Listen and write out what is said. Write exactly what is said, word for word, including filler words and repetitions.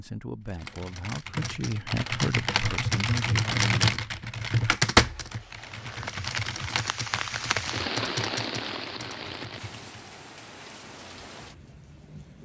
into a bank. Well, how could she have heard of the person that she